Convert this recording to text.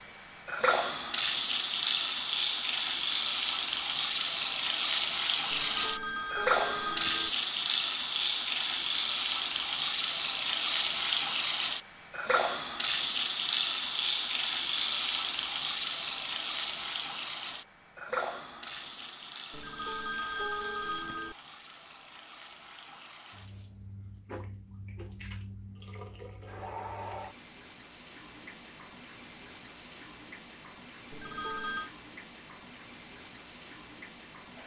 (no speech)